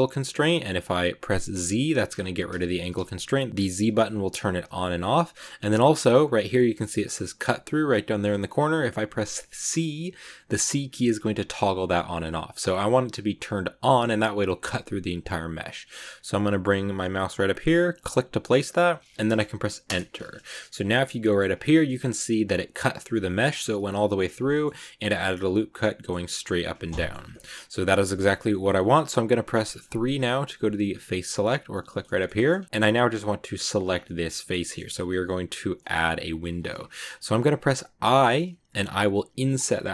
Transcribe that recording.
constraint, and if I press Z, that's going to get rid of the angle constraint. The Z button will turn it on and off. And then also right here you can see it says cut through right down there in the corner. If I press C, the C key is going to toggle that on and off. So I want it to be turned on, and that way it'll cut through the entire mesh. So I'm going to bring my mouse right up here, click to place that, and then I can press enter. So now if you go right up here, you can see that it cut through the mesh, so it went all the way through, and it added a loop cut going straight up and down. So that is exactly what I want. So I'm going to press 3 now to go to the face select, or click right up here. And I now just want to select this face here. So we are going to add a window. So I'm going to press I, and I will inset that